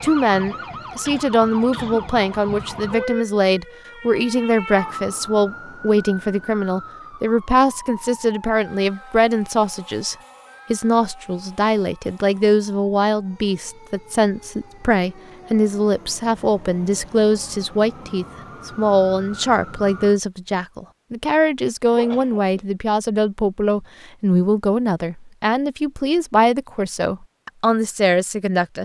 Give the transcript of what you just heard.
2 men, seated on the movable plank on which the victim is laid, were eating their breakfasts while waiting for the criminal. Their repast consisted apparently of bread and sausages. His nostrils dilated like those of a wild beast that scents its prey, and his lips, half open, disclosed his white teeth, small and sharp like those of a jackal. The carriage is going one way to the Piazza del Popolo, and we will go another, and, if you please, by the Corso, on the stairs to conduct us.